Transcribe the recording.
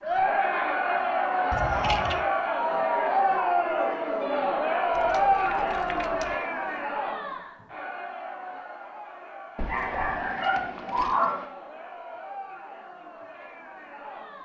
(no speech)